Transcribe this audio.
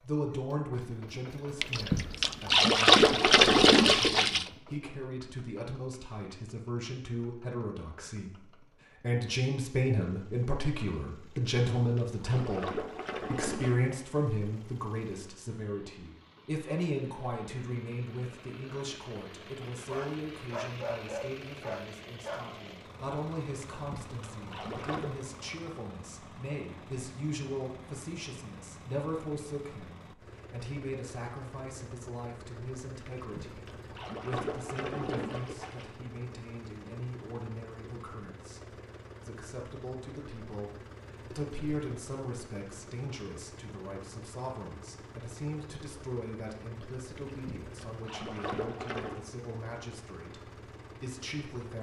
Though adorned with the gentlest manners, he carried to the utmost height his aversion to heterodoxy. And James Bainham, in particular, the gentleman of the Temple, experienced from him the greatest severity. If any inquietude remained with the English court, it was solely occasioned by the state of affairs in Scotland. Not only his constancy, but even his cheerfulness, nay, his usual facetiousness, never forsook him, and he made a sacrifice of his life to his integrity, with the same indifference that he maintained in any ordinary occurrence. As acceptable to the people, it appeared in some respects dangerous to the rights of sovereigns, and it seemed to destroy that implicit obedience on which the authority of the civil magistrate is chiefly founded.